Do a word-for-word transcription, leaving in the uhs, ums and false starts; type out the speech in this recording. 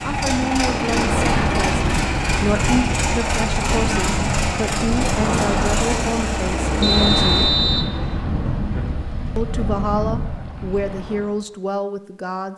Offer normal bloody sacrifices. Nor eat the flesh of horses, but eat and thy brother Ormface commands you. Go to Valhalla, where the heroes dwell with the gods.